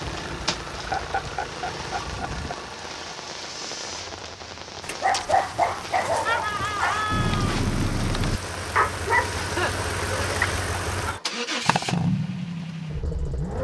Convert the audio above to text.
(no speech)